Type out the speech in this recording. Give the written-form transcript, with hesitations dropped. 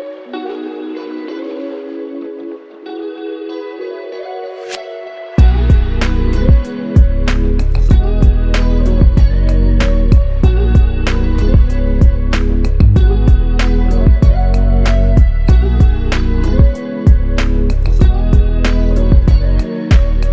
(no speech)